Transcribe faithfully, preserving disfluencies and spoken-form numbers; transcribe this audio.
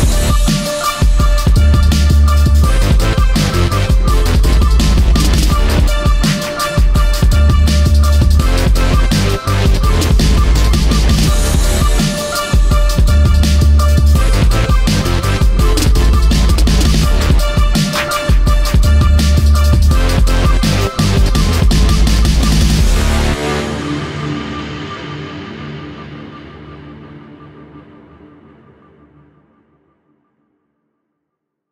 (no speech)